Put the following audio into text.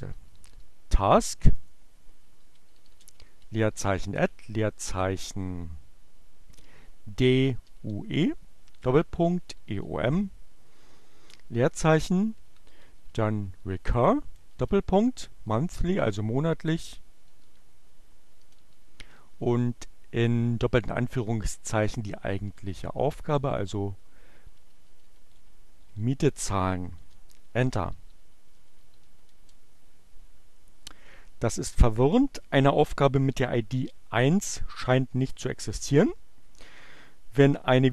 Task, Leerzeichen add, Leerzeichen DUE, Doppelpunkt EOM, Leerzeichen, dann recur, Doppelpunkt, monthly, also monatlich, und in doppelten Anführungszeichen die eigentliche Aufgabe, also Miete zahlen. Enter. Das ist verwirrend. Eine Aufgabe mit der ID 1 scheint nicht zu existieren. Wenn eine